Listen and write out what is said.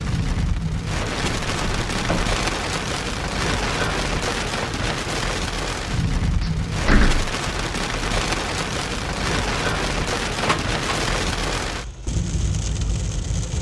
(no speech)